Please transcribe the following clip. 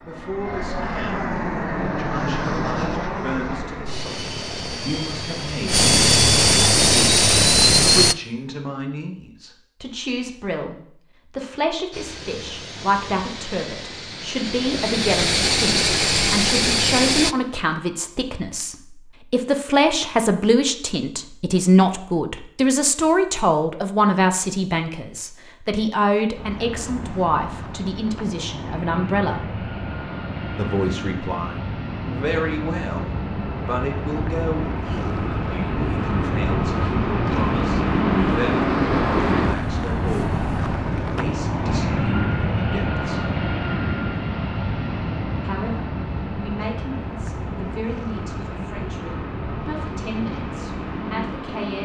Before this camp, Judge Elijah rose to the top. You must have hated, reaching to my knees. To choose Brill, the flesh of this fish, like that of turbot, should be of a yellow tint, and should be chosen on account of its thickness. If the flesh has a bluish tint, it is not good. There is a story told of one of our city bankers, that he owed an excellent wife to the interposition of an umbrella. The voice replied, "Very well, but it will go if you even fail to keep your promise." Then Baxter Hall hastened to sleep in the depths. However, we may commence the very least with a French rule, not for 10 minutes, at the KS